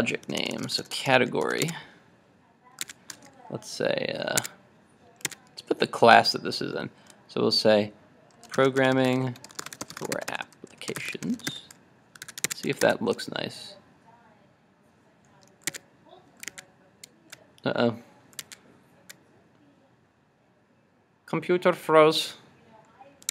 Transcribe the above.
Object name, so category. Let's say, let's put the class that this is in. So we'll say programming for applications. See if that looks nice. Uh-oh. Computer froze.